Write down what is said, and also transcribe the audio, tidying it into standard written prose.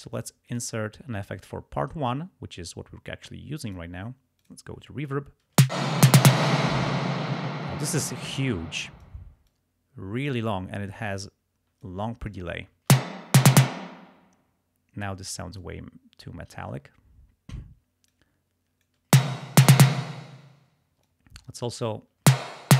So let's insert an effect for part 1, which is what we're actually using right now. Let's go to reverb. Oh, this is huge, really long, and it has long pre-delay. Now this sounds way too metallic. Let's also